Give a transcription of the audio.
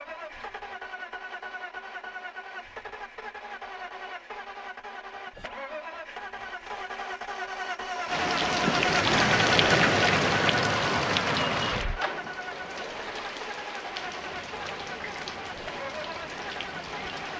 (no speech)